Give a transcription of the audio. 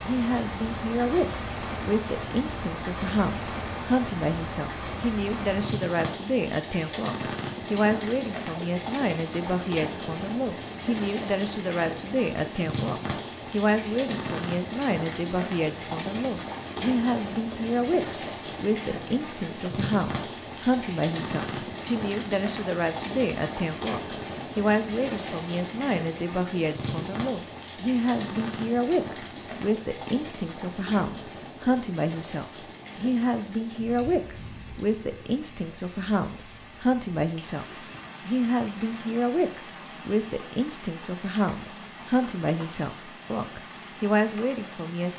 He has been rerouted with the instinct to hunt, hunting by himself. He knew that I should arrive today at 10 o'clock. He was waiting for me at 9 at the Barrière de Fontainebleau. He knew that I should arrive today at 10 o'clock. He was waiting for me at 9 at the Barrière de Fontainebleau. He has been rerouted with the instinct to hunt, hunting by himself. He knew that I should arrive today at 10 o'clock. He was waiting for me at 9 at the Barrière de Fontainebleau. He has been rerouted with the instinct of a hound, hunting by himself. He has been here a week, with the instinct of a hound, hunting by himself. He has been here a week, with the instinct of a hound, hunting by himself. Look, he was waiting for me at